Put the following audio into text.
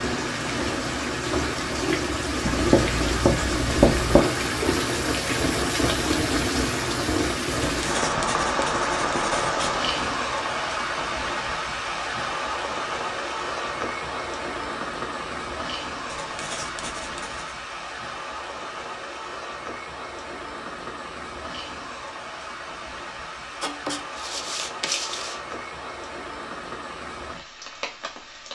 (no speech)